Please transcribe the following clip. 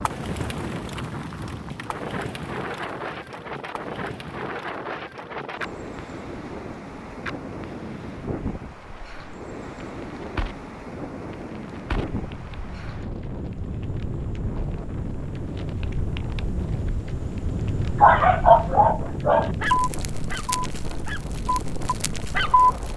(no speech)